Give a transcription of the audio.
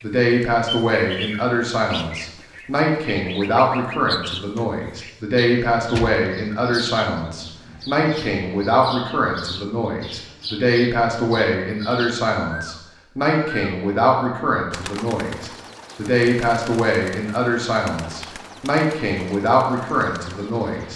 The day passed away in utter silence. Night came without recurrence of the noise. The day passed away in utter silence. Night came without recurrence of the noise. The day passed away in utter silence. Night came without recurrence of the noise. The day passed away in utter silence. Night came without recurrence of the noise.